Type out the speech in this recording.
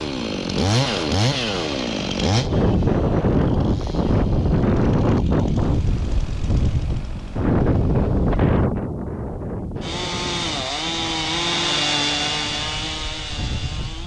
(no speech)